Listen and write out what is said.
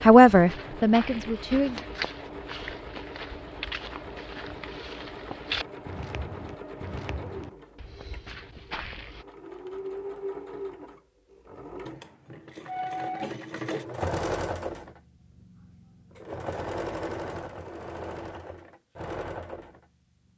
However, the Meccans were too